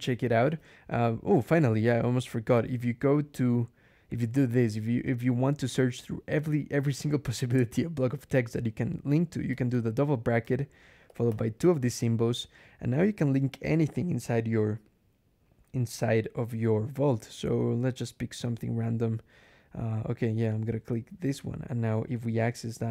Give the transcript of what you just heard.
check it out. Oh, finally, yeah, I almost forgot. If you want to search through every single possibility of block of text that you can link to, you can do the double bracket followed by 2 of these symbols, and now you can link anything inside of your vault. So let's just pick something random. Okay, yeah, I'm gonna click this one, and now if we access that